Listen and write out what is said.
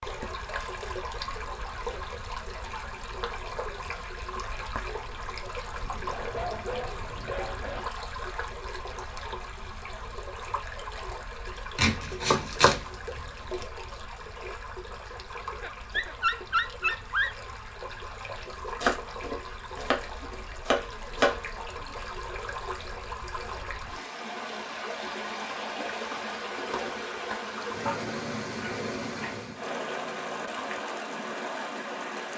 (no speech)